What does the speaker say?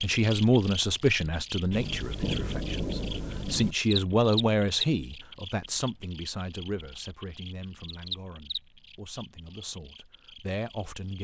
and she has more than a suspicion as to the nature of his reflections, since she is well aware as he of that something besides a river separating them from Llangorren, or something of the sort, there often